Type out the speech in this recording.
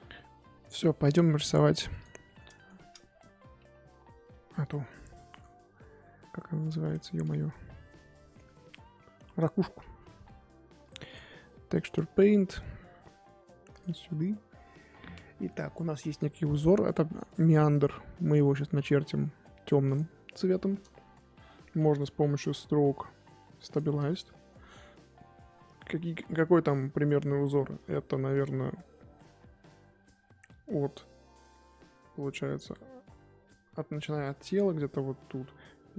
Все, пойдем рисовать эту, как она называется, ё-моё, ракушку. Texture Paint. Сюда. Итак, у нас есть некий узор. Это меандр. Мы его сейчас начертим темным цветом. Можно с помощью Stroke Stabilized. Какой там примерный узор? Это, наверное, получается, начиная от тела, где-то вот тут.